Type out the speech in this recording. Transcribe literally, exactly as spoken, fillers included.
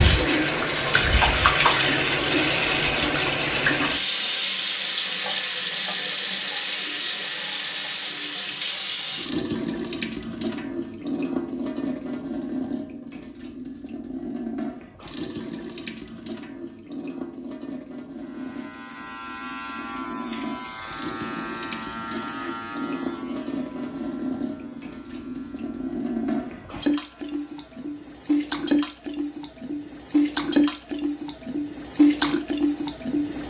(no speech)